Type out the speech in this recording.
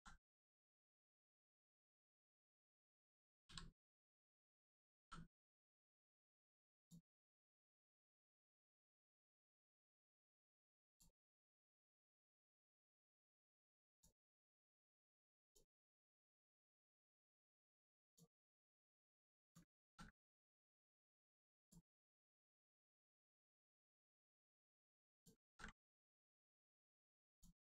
(no speech)